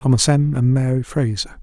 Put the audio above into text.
Thomas M. and Mary Fraser.